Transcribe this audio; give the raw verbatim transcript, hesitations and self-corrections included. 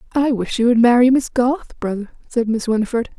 "I wish you would marry Miss Garth, brother," said Miss Winifred.